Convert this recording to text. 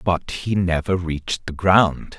but he never reached the ground.